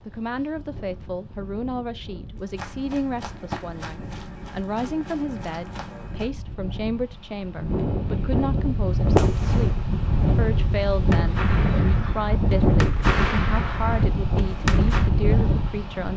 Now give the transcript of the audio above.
The commander of the faithful, Harun al-Rashid, was exceeding restless one night and, rising from his bed, paced from chamber to chamber, but could not compose himself to sleep. Courage failed then, and he cried bitterly, thinking how hard it would be to leave the dear little creature